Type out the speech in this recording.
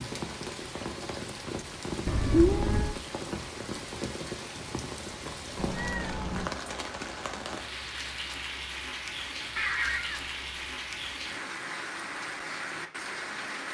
(no speech)